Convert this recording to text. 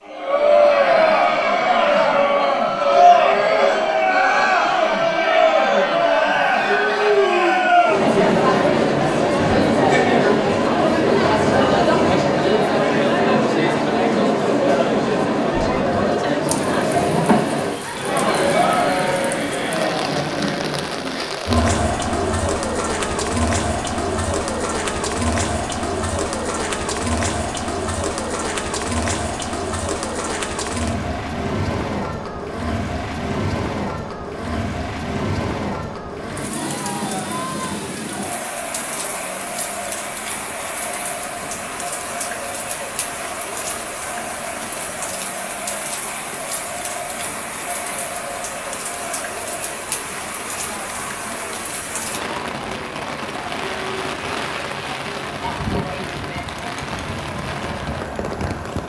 (no speech)